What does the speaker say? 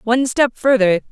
One step further,